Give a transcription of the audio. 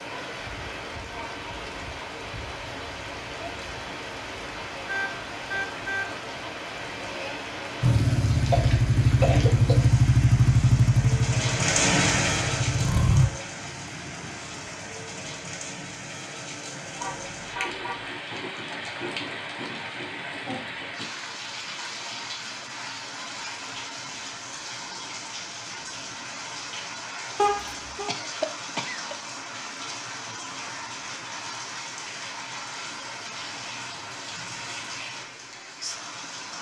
(no speech)